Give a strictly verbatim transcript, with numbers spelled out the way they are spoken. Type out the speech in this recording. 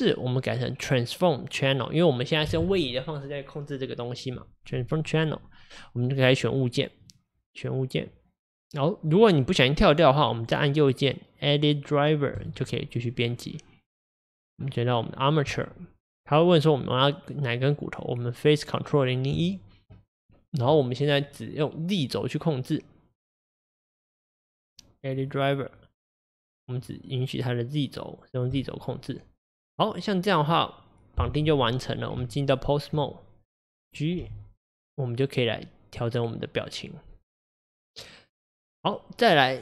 是我们改成 transform channel， 因为我们现在是用位移的方式在控制这个东西嘛。transform channel， 我们就可以选物件，选物件。然后如果你不小心跳掉的话，我们再按右键 edit driver 就可以继续编辑。我们选到我们的 armature， 他会问说我们要哪根骨头，我们 face control 零零一，然后我们现在只用 Z 轴去控制 edit driver。我们只允许它的 Z 轴，是用 Z 轴控制。好，像这样的话，绑定就完成了。我们进到 Pose Mode G， 我们就可以来调整我们的表情。好，再来